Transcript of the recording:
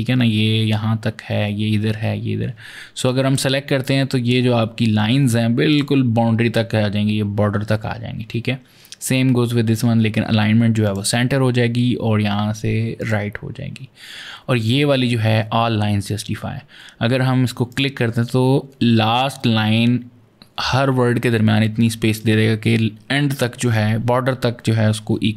ठीक है ना, ये यहाँ तक है, ये इधर है, ये इधर। सो अगर हम सेलेक्ट करते हैं तो ये जो आपकी लाइंस हैं बिल्कुल बाउंड्री तक आ जाएंगी, ये बॉर्डर तक आ जाएंगी, ठीक है। Same goes with this one, लेकिन अलाइनमेंट जो है वो सेंटर हो जाएगी और यहाँ से राइट हो जाएगी। और ये वाली जो है ऑल लाइंस जस्टिफाई, अगर हम इसको क्लिक करते हैं तो लास्ट लाइन हर वर्ड के दरमियान इतनी स्पेस दे देगा कि एंड तक जो है, बॉर्डर तक जो है उसको